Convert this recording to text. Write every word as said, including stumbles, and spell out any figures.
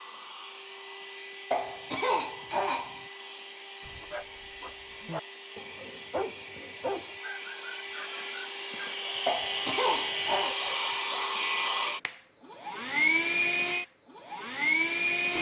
(no speech)